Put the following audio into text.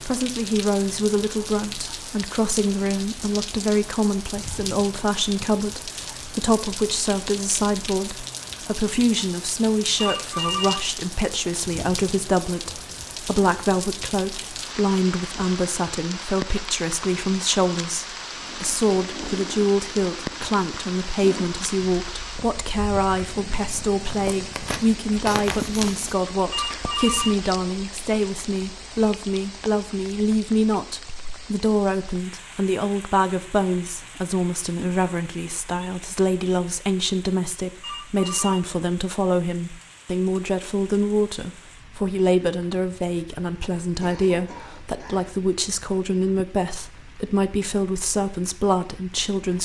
Presently he rose with a little grunt, and crossing the room, unlocked a very commonplace and old-fashioned cupboard, the top of which served as a sideboard. A profusion of snowy shirt fur rushed impetuously out of his doublet. A black velvet cloak, lined with amber satin, fell picturesquely from his shoulders. A sword with a jewelled hilt clanked on the pavement as he walked. What care I for pest or plague? We can die but once, God wot. Kiss me, darling, stay with me, love me, leave me not. The door opened, and the old bag of bones, as Ormiston irreverently styled his lady love's ancient domestic, made a sign for them to follow him. Nothing more dreadful than water, for he laboured under a vague and unpleasant idea that, like the witch's cauldron in Macbeth, it might be filled with serpent's blood and children's